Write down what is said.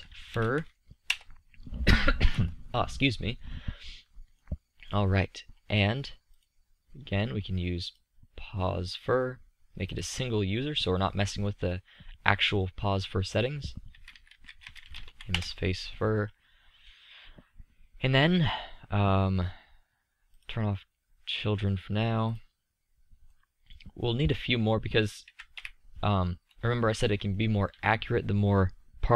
fur. Oh, excuse me. Alright, and again we can use pause fur, make it a single user so we're not messing with the actual pause fur settings. In this face fur. And then turn off children for now. We'll need a few more because remember I said it can be more accurate the more